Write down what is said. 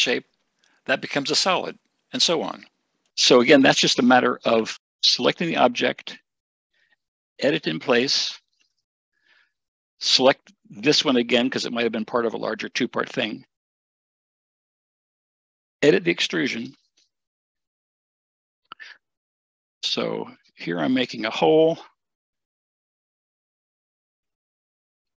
shape, that becomes a solid, and so on. So again, that's just a matter of selecting the object, edit in place, select this one again, because it might have been part of a larger two-part thing, edit the extrusion. So here I'm making a hole.